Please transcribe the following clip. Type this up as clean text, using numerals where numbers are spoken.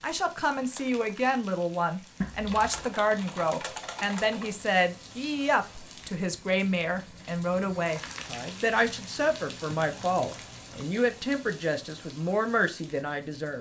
I shall come and see you again, little one, and watch the garden grow." And then he said "Gee up" to his gray mare and rode away. "That I should suffer for my fault, and you have tempered justice with more mercy than I deserve."